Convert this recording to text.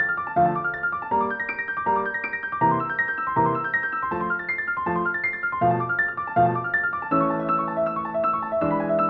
(no speech)